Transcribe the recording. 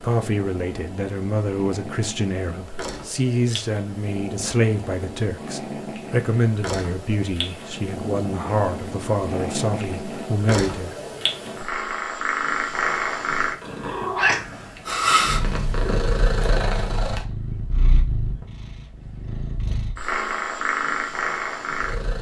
Coffee related that her mother was a Christian Arab, seized and made a slave by the Turks. Recommended by her beauty, she had won the heart of the father of Safi, who married her.